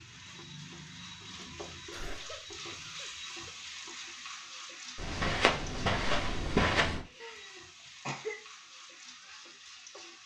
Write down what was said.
(no speech)